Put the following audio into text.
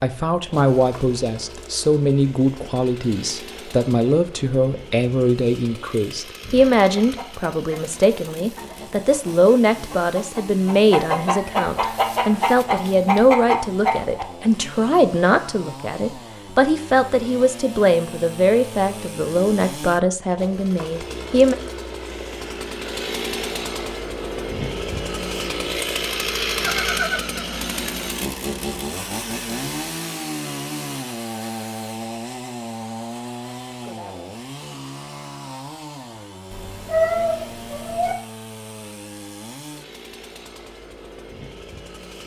I found my wife possessed so many good qualities that my love to her every day increased. He imagined, probably mistakenly, that this low-necked bodice had been made on his account, and felt that he had no right to look at it, and tried not to look at it, but he felt that he was to blame for the very fact of the low-necked bodice having been made.